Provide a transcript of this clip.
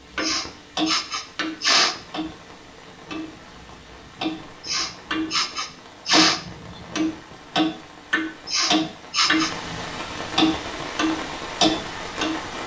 (no speech)